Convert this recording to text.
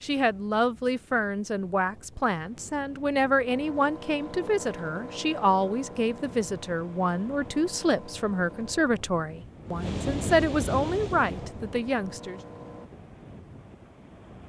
She had lovely ferns and wax plants, and whenever anyone came to visit her, she always gave the visitor 1 or 2 slips from her conservatory, and said it was only right that the youngsters